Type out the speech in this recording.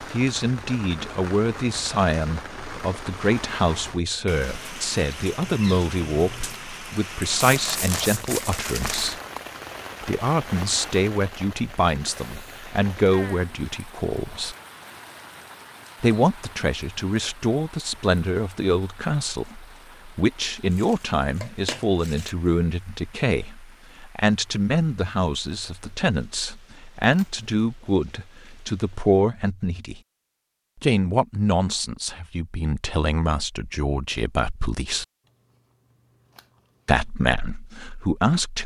"He is indeed a worthy scion of the great house we serve," said the other Mouldiwarp with precise and gentle utterance. "The Ardens stay where duty binds them, and go where duty calls. They want the treasure to restore the splendor of the old castle, which in your time is fallen into ruin and decay, and to mend the houses of the tenants, and to do good to the poor and needy." "Jane, what nonsense have you been telling Master George about police?" "That man who asked